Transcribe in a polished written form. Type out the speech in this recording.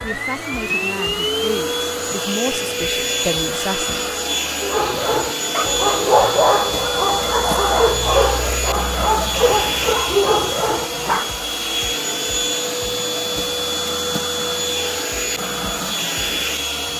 The assassinated man who flees is more suspicious than the assassin.